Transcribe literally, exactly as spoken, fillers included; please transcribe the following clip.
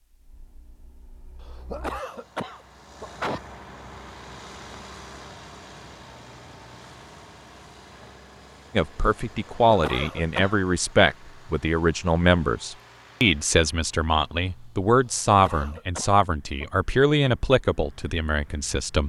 Of perfect equality in every respect with the original members. Indeed, says Mister Motley, the words sovereign and sovereignty are purely inapplicable to the American system.